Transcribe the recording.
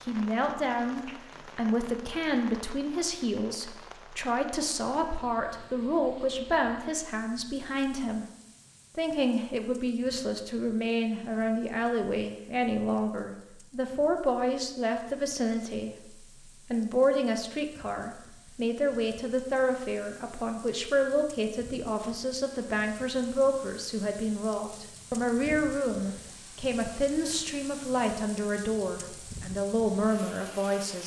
He knelt down and with the can between his heels tried to saw apart the rope which bound his hands behind him, thinking it would be useless to remain around the alleyway any longer. The 4 boys left the vicinity and, boarding a streetcar, made their way to the thoroughfare upon which were located the offices of the bankers and brokers who had been robbed. From a rear room came a thin stream of light under a door and a low murmur of voices.